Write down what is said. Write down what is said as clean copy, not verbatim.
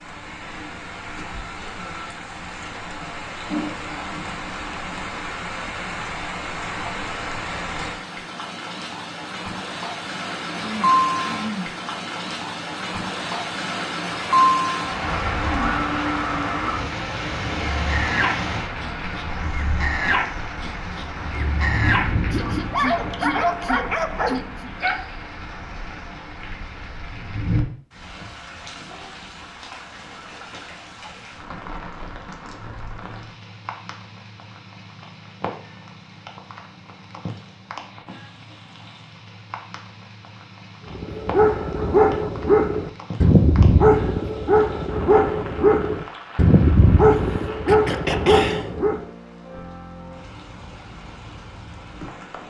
(no speech)